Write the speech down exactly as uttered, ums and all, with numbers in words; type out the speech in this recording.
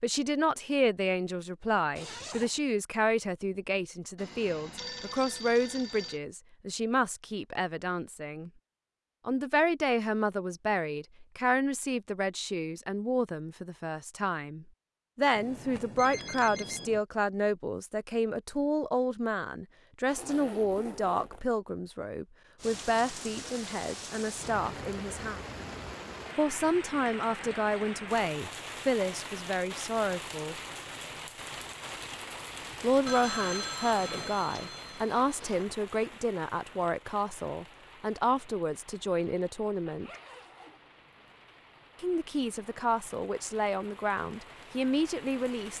But she did not hear the angel's reply, for the shoes carried her through the gate into the fields, across roads and bridges, and she must keep ever dancing. On the very day her mother was buried, Karen received the red shoes and wore them for the first time. Then, through the bright crowd of steel-clad nobles, there came a tall old man, dressed in a worn, dark pilgrim's robe, with bare feet and head and a staff in his hand. For some time after Guy went away, Phyllis was very sorrowful. Lord Rohand heard of Guy, and asked him to a great dinner at Warwick Castle, and afterwards to join in a tournament. Taking the keys of the castle which lay on the ground, he immediately released